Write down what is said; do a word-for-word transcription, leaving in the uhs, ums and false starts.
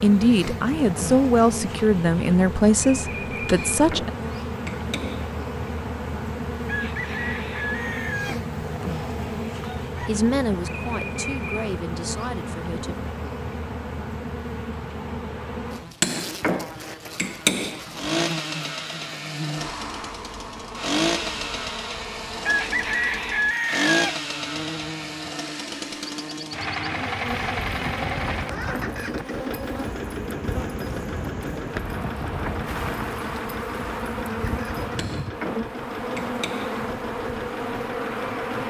Indeed, I had so well secured them in their places that such His manner was quite too grave and decided for her to...